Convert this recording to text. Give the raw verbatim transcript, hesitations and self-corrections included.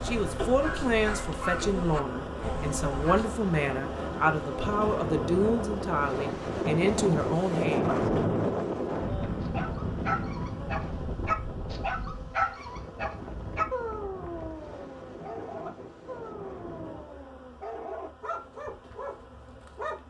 She was for the plans for fetching Lorna in some wonderful manner out of the power of the dunes entirely and into her own hands.